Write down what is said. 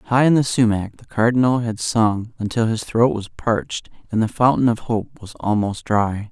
High in the sumac the cardinal had sung until his throat was parched and the fountain of hope was almost dry.